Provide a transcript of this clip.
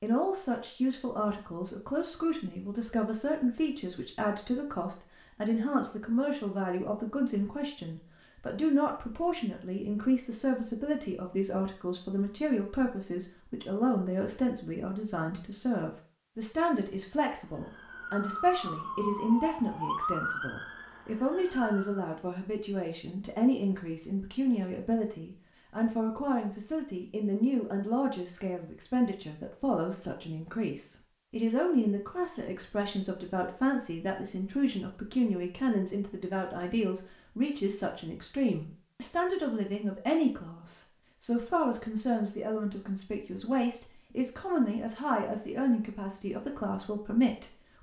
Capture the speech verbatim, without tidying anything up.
In all such useful articles a close scrutiny will discover certain features which add to the cost and enhance the commercial value of the goods in question, but do not proportionately increase the serviceability of these articles for the material purposes which alone they ostensibly are designed to serve. The standard is flexible, and especially it is indefinitely extensible. If only time is allowed for habituation to any increase in pecuniary ability, and for acquiring facility in the new and larger scale of expenditure that follows such an increase. It is only in the crasser expressions of devout fancy that this intrusion of pecuniary canons into the devout ideals reaches such an extreme. The standard of living of any class, so far as concerns the element of conspicuous waste, is commonly as high as the earning capacity of the class will permit,